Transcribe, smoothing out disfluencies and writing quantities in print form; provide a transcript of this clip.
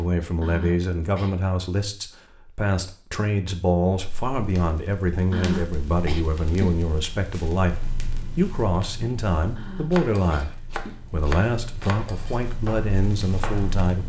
away from levies and Government House lists past trades balls, far beyond everything and everybody you ever knew in your respectable life. You cross, in time, the borderline, where the last drop of white blood ends and the full tide of